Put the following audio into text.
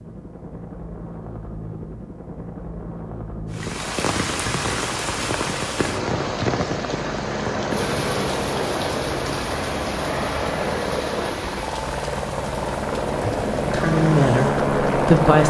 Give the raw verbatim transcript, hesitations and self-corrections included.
Goodbye.